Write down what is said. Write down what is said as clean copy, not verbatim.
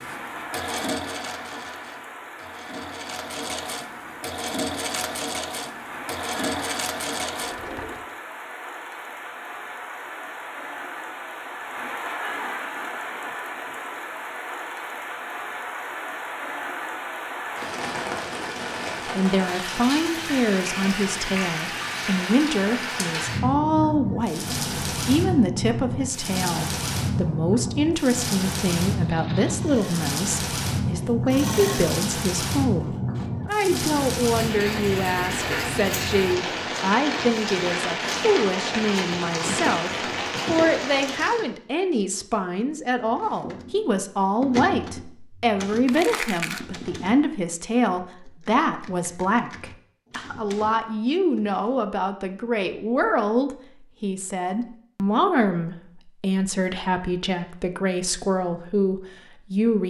And there are fine hairs on his tail. In winter, he is all white, even the tip of his tail. The most interesting thing about this little mouse is the way he builds his home. "I don't wonder you ask," said she. "I think it is a foolish name myself, for they haven't any spines at all." He was all white, every bit of him, but the end of his tail, that was black. "A lot you know about the great world," he said. "Marm," answered Happy Jack the Gray Squirrel, who, you